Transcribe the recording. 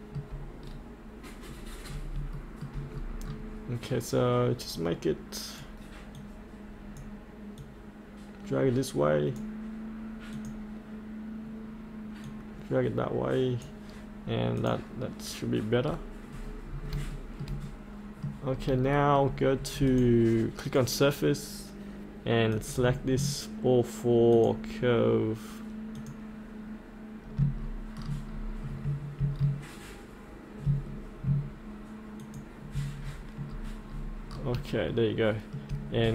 Okay, so just make it, drag it this way, drag it that way, and that should be better. Okay, now go to click on surface and select this all four curve. Okay, there you go.